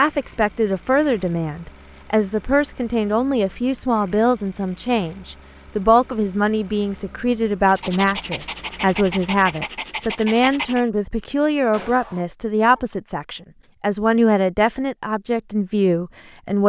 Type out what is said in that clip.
Staff expected a further demand, as the purse contained only a few small bills and some change, the bulk of his money being secreted about the mattress, as was his habit. But the man turned with peculiar abruptness to the opposite section, as one who had a definite object in view and